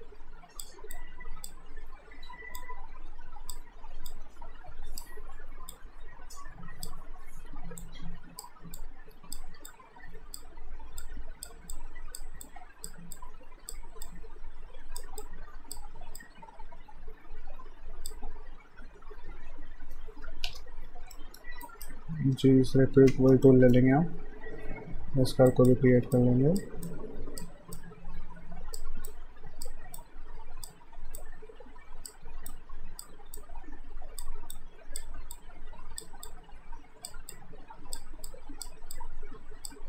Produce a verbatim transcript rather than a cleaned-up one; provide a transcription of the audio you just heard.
जी इस रेपिड वही टूल ले लेंगे आप, इस कार को भी क्रिएट कर लेंगे।